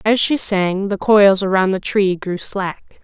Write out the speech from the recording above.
As she sang, the coils around the tree grew slack.